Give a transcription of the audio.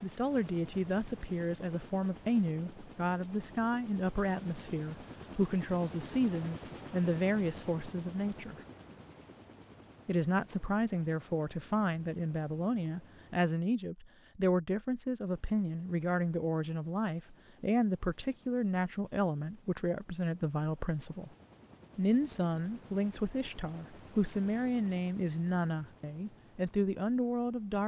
The solar deity thus appears as a form of Anu, god of the sky and upper atmosphere, who controls the seasons and the various forces of nature. It is not surprising, therefore, to find that in Babylonia, as in Egypt, there were differences of opinion regarding the origin of life and the particular natural element which represented the vital principle. Ninsun links with Ishtar, whose Sumerian name is Nana, and through the underworld of darkness